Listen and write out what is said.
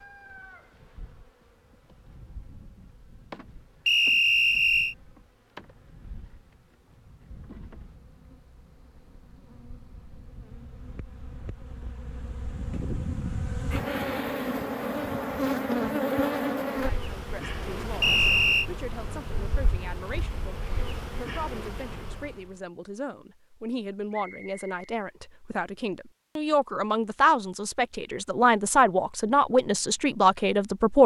Richard held something approaching admiration for her, for Robin's adventures greatly resembled his own, when he had been wandering as a knight-errant, without a kingdom. New Yorker among the thousands of spectators that lined the sidewalks had not witnessed a street blockade of the proportion